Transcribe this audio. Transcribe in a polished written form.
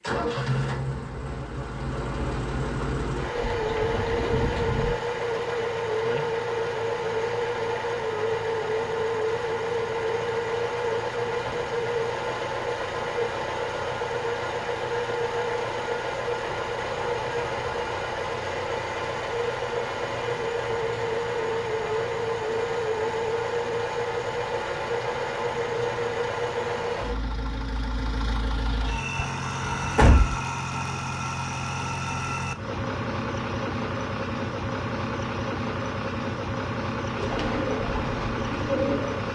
(no speech)